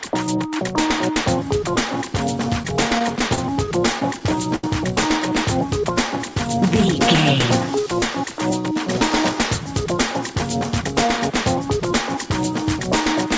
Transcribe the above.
(no speech)